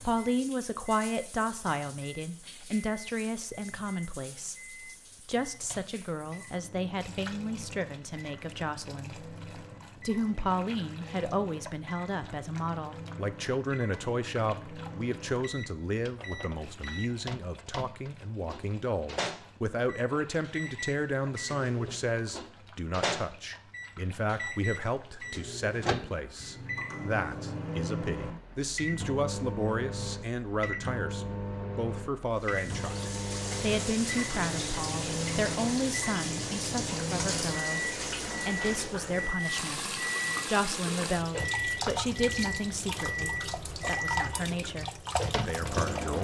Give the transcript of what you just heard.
Pauline was a quiet, docile maiden, industrious and commonplace. Just such a girl as they had vainly striven to make of Jocelyn, to whom Pauline had always been held up as a model. Like children in a toy shop, we have chosen to live with the most amusing of talking and walking dolls, without ever attempting to tear down the sign which says, "Do not touch." In fact, we have helped to set it in place. That is a pity. This seems to us laborious and rather tiresome, both for father and child. They had been too proud of Paul, their only son and such a clever fellow, and this was their punishment. Jocelyn rebelled, but she did nothing secretly. That was not her nature. They are part of your